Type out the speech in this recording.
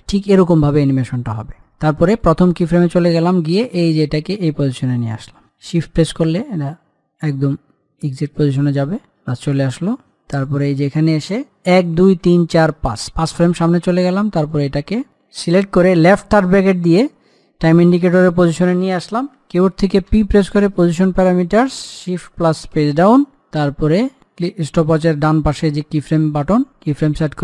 ঠিক এরকম ভাবে অ্যানিমেশনটা হবে। তারপরে প্রথম কি ফ্রেমে চলে গেলাম, গিয়ে এই যে এটাকে এই পজিশনে নিয়ে আসলাম, শিফট প্রেস করলে এটা একদম এক্সাক্ট পজিশনে যাবে, বাস চলে আসলো। তারপরে এই যে এখানে এসে 1 2 3 4 5 ফ্রেম সামনে চলে গেলাম। তারপরে এটাকে সিলেক্ট করে লেফট থার্ড ব্র্যাকেট দিয়ে টাইম ইন্ডিকেটরের পজিশনে নিয়ে আসলাম। কিবোর্ড থেকে পি প্রেস করে position parameters shift plus page down, তারপরে স্টপওয়াচের ডান পাশে যে কি ফ্রেম বাটন, কি ফ্রেম সেট